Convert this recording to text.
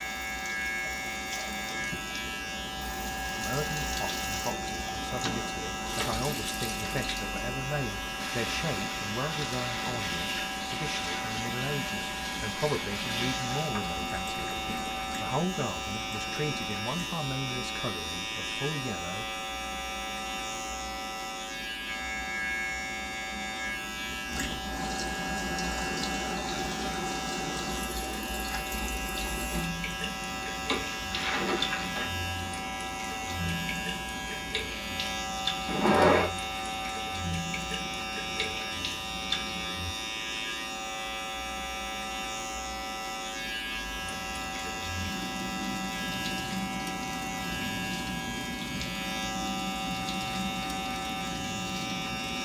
American possum foxes of southern Italy are by all distinctly best of whatever made their shape and well-designed ornament traditionally from the Middle Ages, and probably from even more remote antiquity. The whole garden was treated in one harmonious colouring of full yellow,